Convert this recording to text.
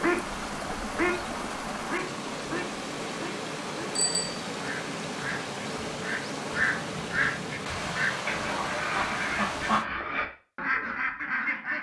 (no speech)